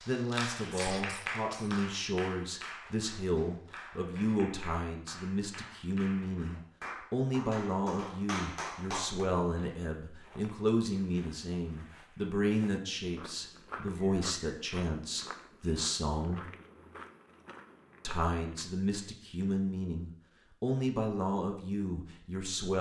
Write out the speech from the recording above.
Then last of all, caught from these shores, this hill of you, O tides, the mystic human meaning, only by law of you, your swell and ebb, enclosing me the same, the brain that shapes, the voice that chants this song. Tides, the mystic human meaning, only by law of you, your swell